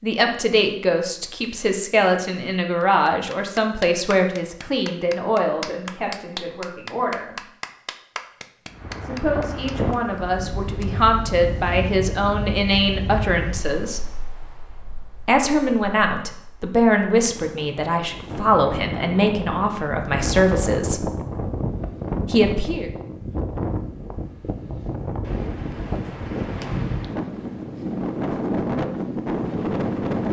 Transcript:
The up-to-date ghost keeps his skeleton in a garage or someplace where it is cleaned and oiled and kept in good working order. Suppose each one of us were to be haunted by his own inane utterances. As Herman went out, the Baron whispered me that I should follow him and make an offer of my services. He appeared.